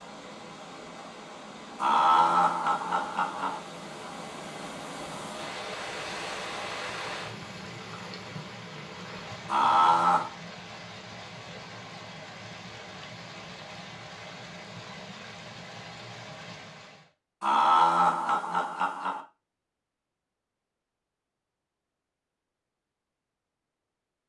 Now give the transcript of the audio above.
(no speech)